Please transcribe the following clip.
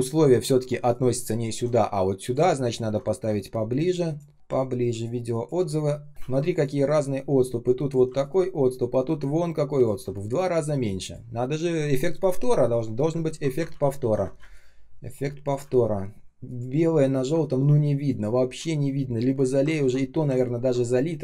условие все-таки относится не сюда, а вот сюда, значит, надо поставить поближе. Поближе видеоотзывы. Смотри, какие разные отступы. Тут вот такой отступ, а тут вон какой отступ. В 2 раза меньше. Надо же эффект повтора. Должен быть эффект повтора. Эффект повтора. Белое на желтом, ну, не видно. Вообще не видно. Либо залей уже, и то, наверное, даже залито.